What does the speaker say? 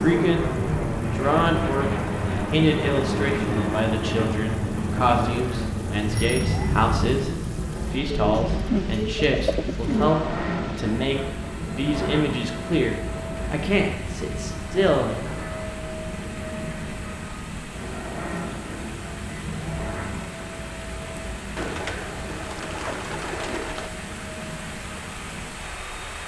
Frequent drawn or painted illustrations by the children, costumes, landscapes, houses, feast halls, and ships will help to make these images clear. I can't sit still.